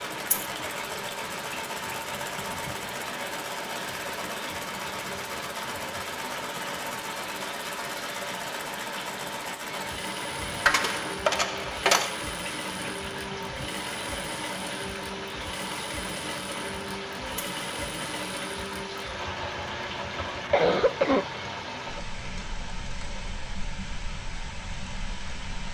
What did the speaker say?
(no speech)